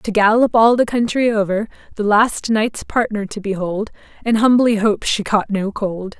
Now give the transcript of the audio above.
to gallop all the country over, the last knight's partner to behold, and humbly hope she caught no cold.